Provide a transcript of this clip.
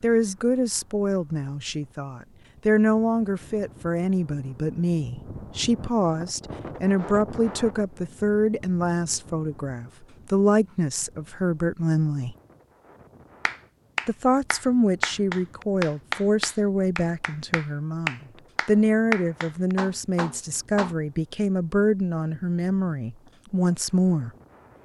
They're as good as spoiled now, she thought. They're no longer fit for anybody but me. She paused and abruptly took up the third and last photograph, the likeness of Herbert Linley. The thoughts from which she recoiled forced their way back into her mind. The narrative of the nursemaid's discovery became a burden on her memory once more.